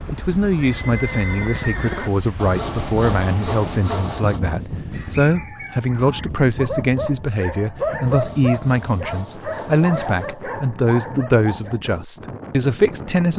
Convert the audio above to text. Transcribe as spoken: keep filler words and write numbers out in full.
It was no use my defending the sacred cause of rights before a man who held sentiments like that, so, having lodged a protest against his behaviour and thus eased my conscience, I leant back and dozed the doze of the just. It is a fixed tenet